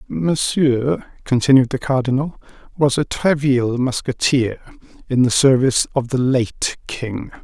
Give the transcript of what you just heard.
Monsieur, continued the cardinal, was a Treville musketeer in the service of the late king.